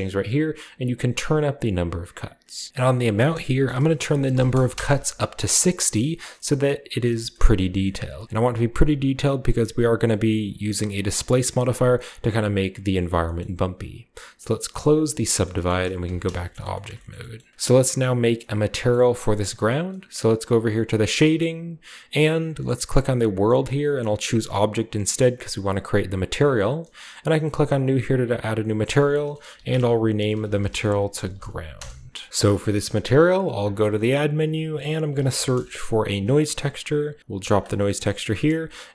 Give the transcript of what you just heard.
settings right here, and you can turn up the number of cuts. And on the amount here, I'm going to turn the number of cuts up to 60 so that it is pretty detailed. And I want it to be pretty detailed because we are going to be using a displace modifier to kind of make the environment bumpy. So let's close the subdivide and we can go back to object mode. So let's now make a material for this ground. So let's go over here to the shading and let's click on the world here, and I'll choose object instead because we want to create the material. And I can click on new here to add a new material, and I'll rename the material to ground. So for this material, I'll go to the add menu and I'm going to search for a noise texture. We'll drop the noise texture here,